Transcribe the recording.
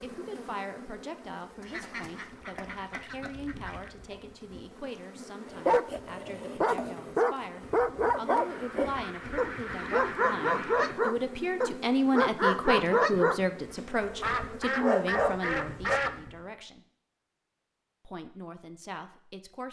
If we could fire a projectile from this point that would have a carrying power to take it to the equator sometime after the projectile was fired, although it would fly in a perfectly direct line, it would appear to anyone at the equator who observed its approach to be moving from a northeasterly direction. Point north and south, its course